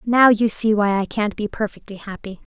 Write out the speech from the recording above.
Now you see why I can't be perfectly happy.